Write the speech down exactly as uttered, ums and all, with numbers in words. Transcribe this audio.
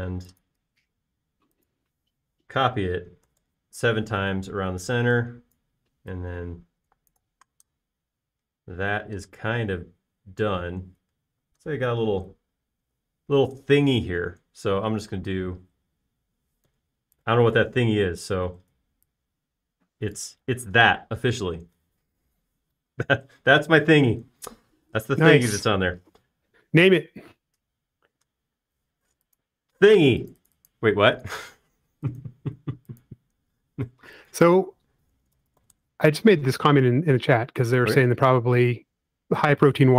and copy it seven times around the center, and then that is kind of done. So you got a little little thingy here. So I'm just going to do, I don't know what that thingy is, so it's it's that officially. That, that's my thingy. That's the nice. Thingy that's on there. Name it. Thingy. Wait, what? So I just made this comment in, in the chat because they were okay. saying that probably high protein